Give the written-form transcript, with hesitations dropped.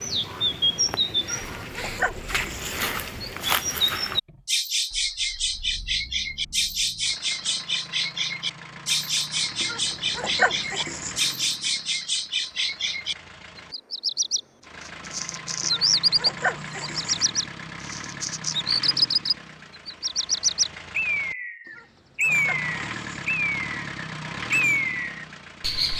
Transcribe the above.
(no speech)